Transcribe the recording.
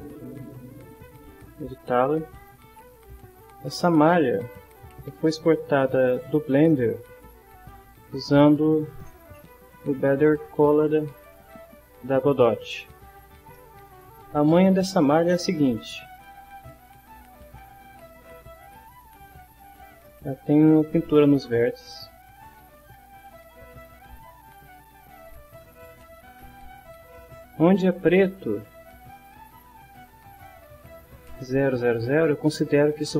editá-la. Essa malha foi exportada do Blender usando o Better Color da Godot. A manha dessa malha é a seguinte: ela tem uma pintura nos vértices, onde é preto 000, eu considero que isso